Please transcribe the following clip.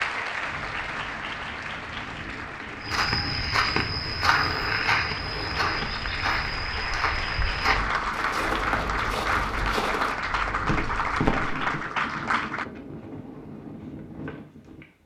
(no speech)